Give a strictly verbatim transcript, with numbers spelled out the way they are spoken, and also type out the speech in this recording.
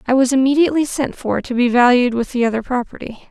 I was immediately sent for to be valued with the other property.